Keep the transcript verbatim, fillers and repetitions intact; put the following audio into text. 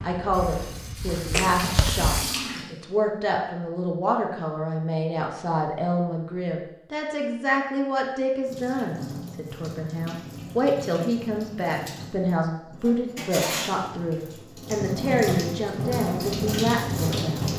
I called it his last shot. It's worked up from the little watercolor I made outside Elma Grib. That's exactly what Dick has done, said Torpenhow. Wait till he comes back. Torpenhow's booted foot shot through, and the terrier jumped down as if he lapped himself.